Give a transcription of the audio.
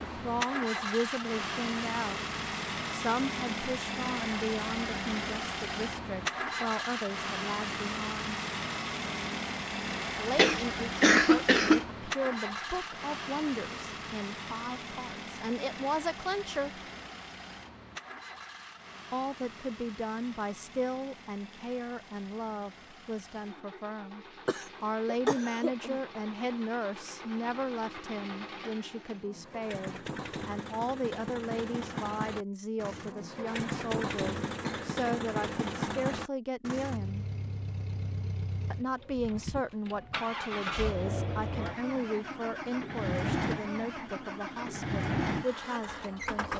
throng was visibly thinned out. Some had pushed on beyond the congested district, while others had lagged behind. Late in 1814 appeared the Book of Wonders in 5 parts, and it was a clincher. All that could be done by skill and care and love was done for Fern. Our lady manager and head nurse never left him when she could be spared, and all the other ladies vied in zeal for this young soldier, so that I could scarcely get near him. Not being certain what cartilage is, I can only refer inquirers to the notebook of the hospital, which has been printed.